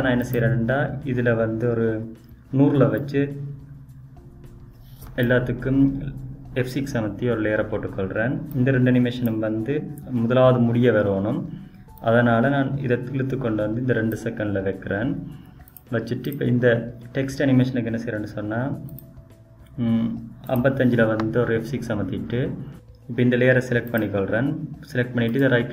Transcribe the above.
நான் என்ன செய்கிறேன்டா இதில் வந்து ஒரு 100ல் வச்சு எல்லாத்துக்கும் F6 அமர்த்தி ஒரு லேயரை போட்டுக்கொள்கிறேன். இந்த 2 அனிமேஷனும் வந்து முதலாவது முடிய வரணும். அதனால் நான் இதை இழுத்து கொண்டு வந்து இந்த 2 செகண்டில் வைக்கிறேன். வச்சுட்டு இப்போ இந்த டெக்ஸ்ட் அனிமேஷனுக்கு என்ன செய்கிறேன்னு சொன்னால் 55ல் வந்து ஒரு F6 அமர்த்திட்டு இப்போ இந்த லேயரை செலக்ட் பண்ணிக்கொள்கிறேன். செலக்ட் பண்ணிவிட்டு இதை ரைட்